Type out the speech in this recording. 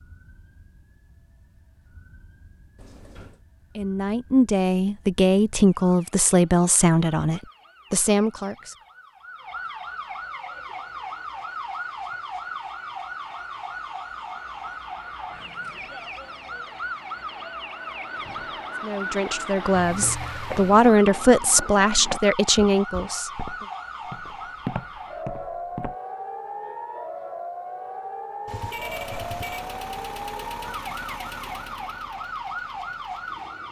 In night and day, the gay tinkle of the sleigh bells sounded on it. The Sam Clarks, snow drenched their gloves. The water underfoot splashed their itching ankles.